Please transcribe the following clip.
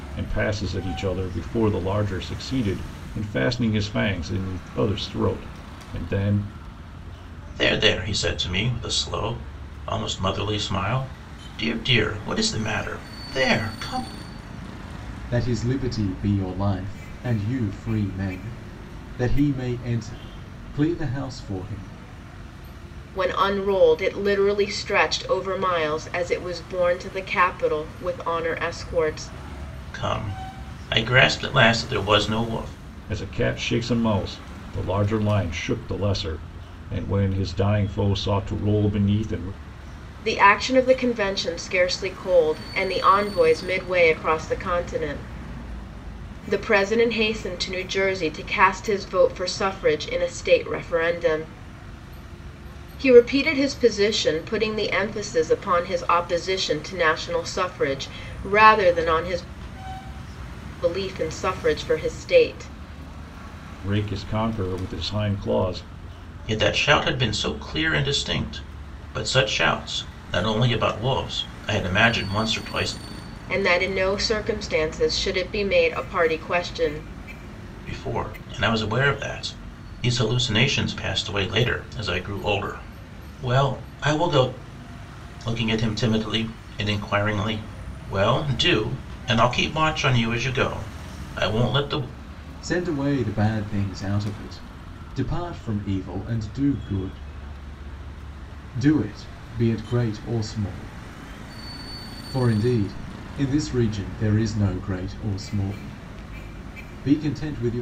and passes at each other before the larger succeeded in fastening his fangs in the other's throat. And then, There, he said to me with a slow, almost motherly smile. Dear, what is the matter? There, come. That his liberty be your life, and you free men, that he may enter. Clear the house for him. When unrolled, it literally stretched over miles as it was borne to the capital with honor escorts. Come. I grasped at last that there was no wolf. As a cat shakes a mouse, the larger lion shook the lesser, and when his dying foe sought to roll beneath and the action of the convention scarcely cold, and the envoys midway across the continent. The president hastened to New Jersey to cast his vote for suffrage in a state referendum. He repeated his position, putting the emphasis upon his opposition to national suffrage, rather than on his belief in suffrage for his state. Rake his conqueror with his hind claws. Yet that shout had been so clear and distinct. But such shouts, not only about wolves, I had imagined once or twice, and that in no circumstances should it be made a party question. Before, and I was aware of that. These hallucinations passed away later, as I grew older. Well, I will go, looking at him timidly and inquiringly. Well, do, and I'll keep watch on you as you go. I won't let the... Send away the bad things out of it. Depart from evil and do good. Do it, be it great or small. For indeed, in this region there is no great or small. Be content with your